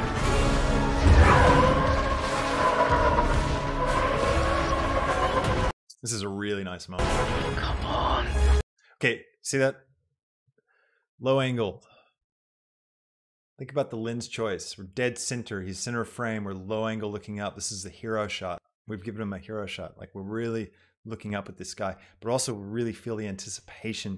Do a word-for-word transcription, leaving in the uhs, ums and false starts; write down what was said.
This is a really nice moment. Come on. Okay, see that? Low angle. Think about the lens choice. We're dead center. He's center frame. We're low angle looking up. This is the hero shot. We've given him a hero shot. Like, we're really looking up at this guy, but also we really feel the anticipation